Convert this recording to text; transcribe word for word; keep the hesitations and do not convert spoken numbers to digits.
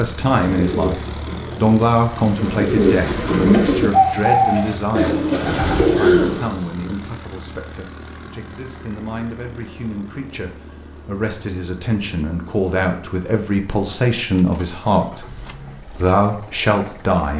As time in his life, Donglao contemplated death with a mixture of dread and desire. The time will come when the implacable spectre, which exists in the mind of every human creature, arrested his attention and called out with every pulsation of his heart, "Thou shalt die."